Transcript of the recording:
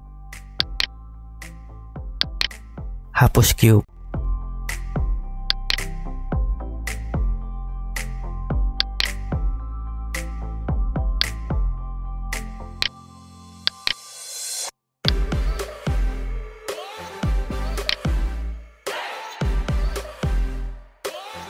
Hapus cube.